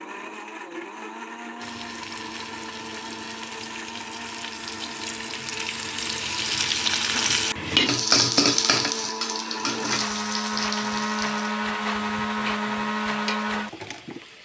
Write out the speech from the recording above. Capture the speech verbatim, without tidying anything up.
(no speech)